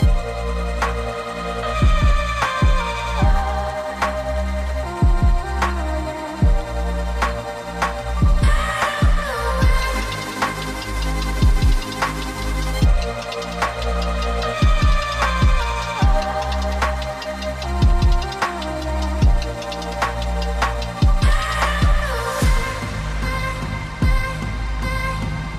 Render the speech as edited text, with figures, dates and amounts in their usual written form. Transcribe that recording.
(no speech)